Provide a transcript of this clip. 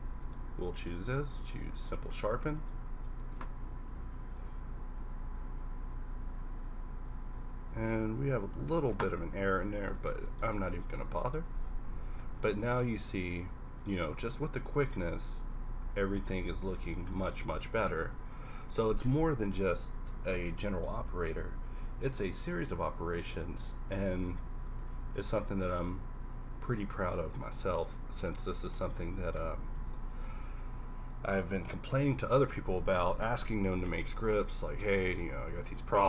We'll choose this, choose Simple Sharpen. And we have a little bit of an error in there, but I'm not even going to bother. But now you see, you know, just with the quickness, everything is looking much, much better. So it's more than just a general operator. It's a series of operations, and it's something that I'm pretty proud of myself, since this is something that I've been complaining to other people about, asking them to make scripts like, hey, you know, I got these problems.